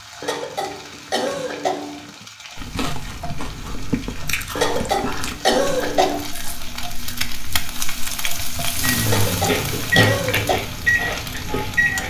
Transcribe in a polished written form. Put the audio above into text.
(no speech)